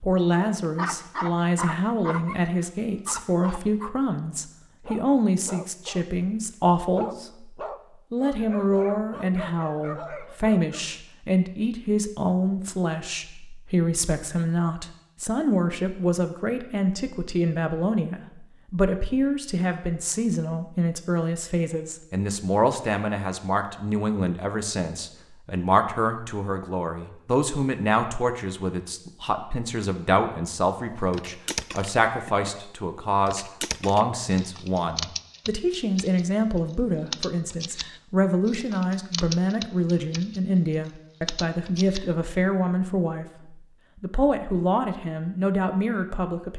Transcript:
Or Lazarus lies howling at his gates for a few crumbs. He only seeks chippings, offals. Let him roar and howl, famish, and eat his own flesh. He respects him not. Sun worship was of great antiquity in Babylonia, but appears to have been seasonal in its earliest phases. And this moral stamina has marked New England ever since, and marked her to her glory. Those whom it now tortures with its hot pincers of doubt and self-reproach are sacrificed to a cause long since won. The teachings and example of Buddha, for instance, revolutionized Brahmanic religion in India by the gift of a fair woman for wife. The poet who lauded him no doubt mirrored public opinion.